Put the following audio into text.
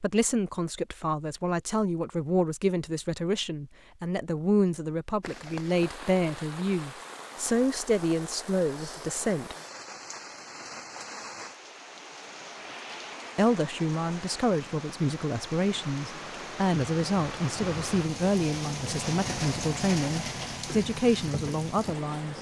But listen, conscript fathers, while I tell you what reward was given to this rhetorician, and let the wounds of the Republic be laid bare to view. So steady and slow was the descent. Elder Schumann discouraged Robert's musical aspirations, and as a result, instead of receiving early in life a systematic musical training, his education was along other lines.